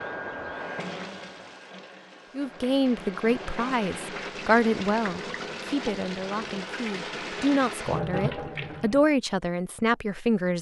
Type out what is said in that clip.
You have gained the great prize. Guard it well. Keep it under lock and key. Do not squander it. Adore each other and snap your fingers